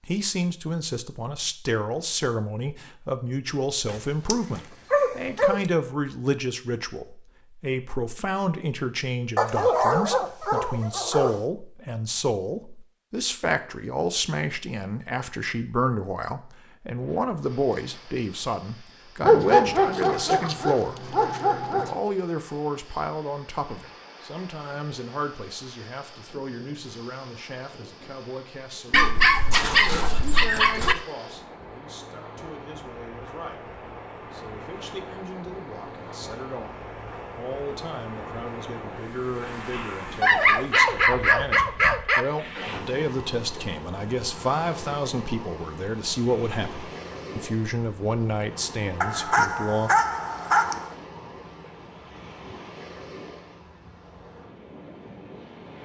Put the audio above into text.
He seems to insist upon a sterile ceremony of mutual self-improvement, a kind of religious ritual, a profound interchange of doctrines between soul and soul. This factory all smashed in after she'd burned a while, and one of the boys, Dave Sodden, got wedged under the second floor, with all the other floors piled on top of it. Sometimes in hard places you have to throw your nooses around the shaft as a cowboy casts a rope. He's very like his boss. He stuck to it his way and was right. So he hitched the engine to the block and set her going. All the time the crowd was getting bigger and bigger until the police could hardly manage it. Well, the day of the test came, and I guess 5,000 people were there to see what would happen. Confusion of one-night stands with law.